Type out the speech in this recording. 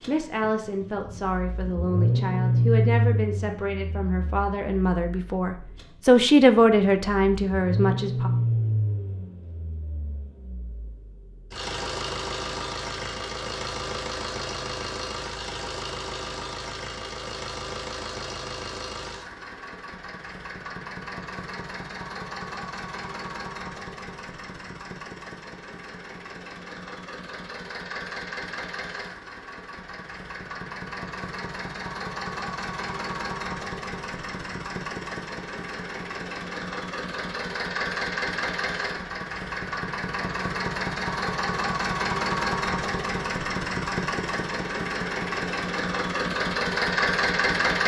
Miss Allison felt sorry for the lonely child who had never been separated from her father and mother before, so she devoted her time to her as much as possible.